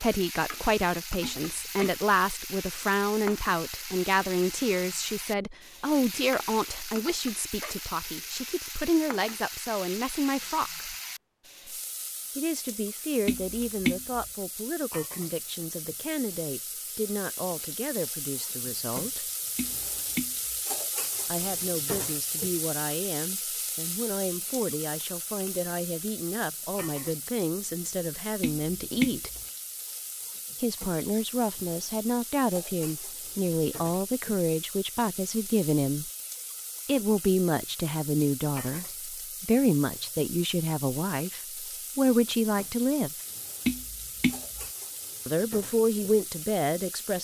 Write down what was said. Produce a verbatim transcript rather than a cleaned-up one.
Hetty got quite out of patience, and at last, with a frown and pout and gathering tears, she said, "Oh, dear aunt, I wish you'd speak to Totty. She keeps putting her legs up so and messing my frock." It is to be feared that even the thoughtful political convictions of the candidate did not altogether produce the result. I have no business to be what I am, and when I am forty I shall find that I have eaten up all my good things instead of having them to eat. His partner's roughness had knocked out of him nearly all the courage which Bacchus had given him. It will be much to have a new daughter, very much that you should have a wife. Where would she like to live? Before he went to bed, expressed